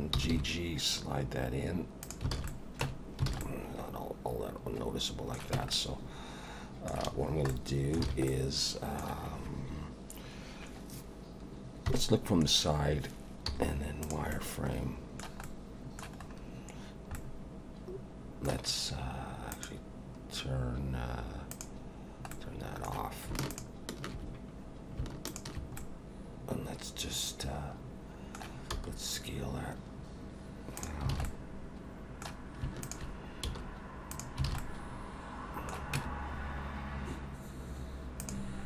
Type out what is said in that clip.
GG, slide that in. Not all that unnoticeable like that. So what I'm going to do is let's look from the side and then wireframe. Let's actually turn that off, and let's just let's scale that.